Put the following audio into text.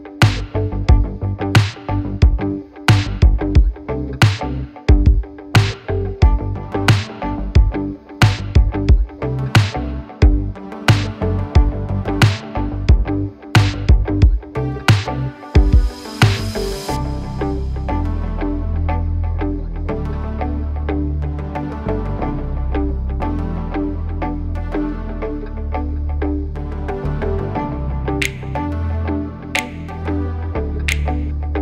(no speech)